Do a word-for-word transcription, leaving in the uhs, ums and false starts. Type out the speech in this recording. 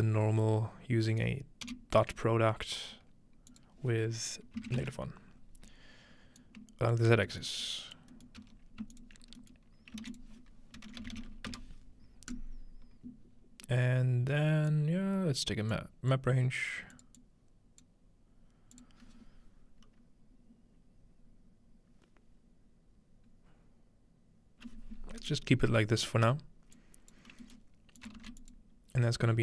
normal using a dot product with negative one along the z-axis. And then, yeah, let's take a map, map range. Let's just keep it like this for now. And that's going to be